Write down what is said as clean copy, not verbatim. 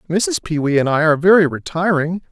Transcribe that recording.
Mrs. Pewee and I are very retiring.